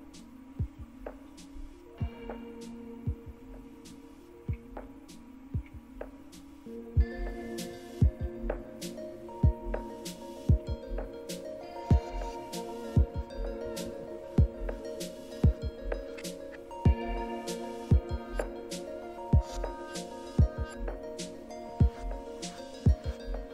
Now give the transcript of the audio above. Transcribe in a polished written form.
(no speech)